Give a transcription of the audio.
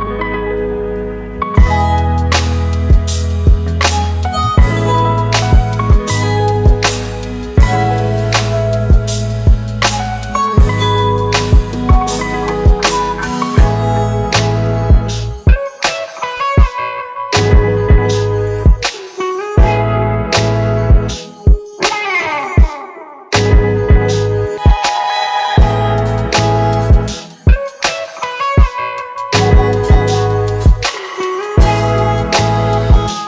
(no speech)